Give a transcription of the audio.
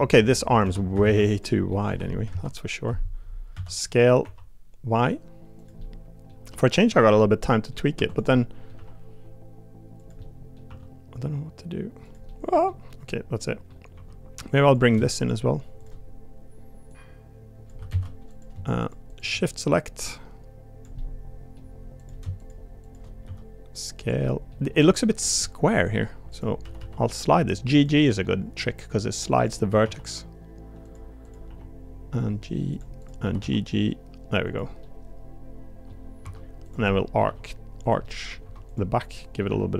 Okay, this arm's way too wide anyway, that's for sure. Scale Y. For a change, I got a little bit of time to tweak it, but then I don't know what to do. Oh, okay, that's it. Maybe I'll bring this in as well. Shift select. Scale. It looks a bit square here, so I'll slide this. GG is a good trick because it slides the vertex. And G and GG. There we go. And then we'll arch the back, give it a little bit